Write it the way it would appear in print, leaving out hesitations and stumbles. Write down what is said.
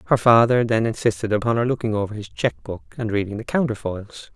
Her father then insisted upon her looking over his checkbook and reading the counterfoils.